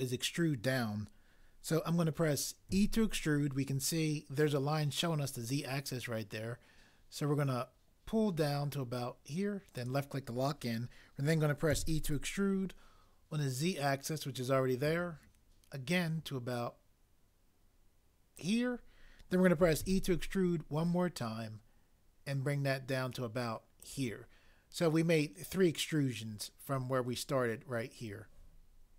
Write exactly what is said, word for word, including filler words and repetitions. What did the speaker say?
is extrude down. So I'm going to press E to extrude. We can see there's a line showing us the Z axis right there. So we're going to pull down to about here, then left click to lock in. We're then going to press E to extrude on the Z axis, which is already there, again to about here. Then we're going to press E to extrude one more time and bring that down to about here. So we made three extrusions from where we started right here.